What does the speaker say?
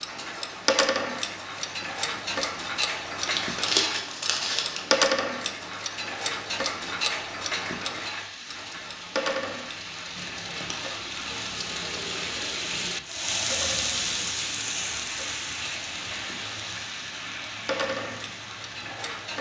(no speech)